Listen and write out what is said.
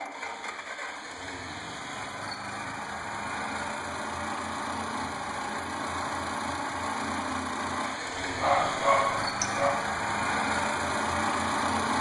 (no speech)